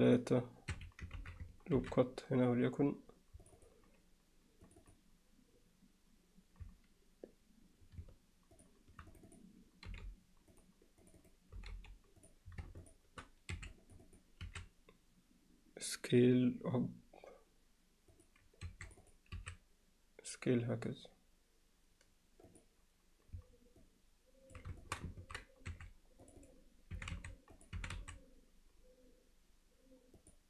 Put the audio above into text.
3 لوب كات هنا وليكن سكيل اب سكيل هكذا.